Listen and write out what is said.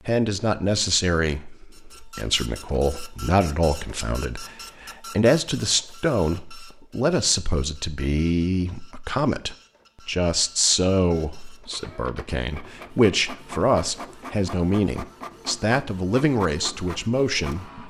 "Hand is not necessary," answered Nicole, not at all confounded. "And as to the stone, let us suppose it to be a comet." "Just so," said Barbicane, "which, for us, has no meaning. It's that of a living race to which motion